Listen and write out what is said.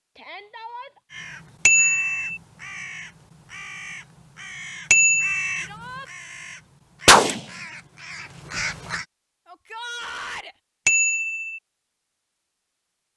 $10. Oh God!